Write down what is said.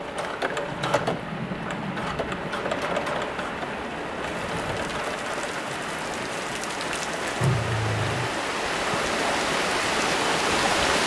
(no speech)